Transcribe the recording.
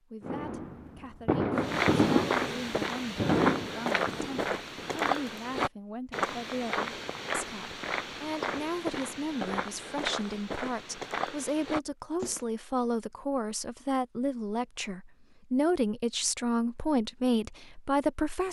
With that, Catherine started doing the window around the temple, and Eve laughing went up the building. Scott, and now that his memory was freshened in part, was able to closely follow the course of that little lecture, noting each strong point made by the professor.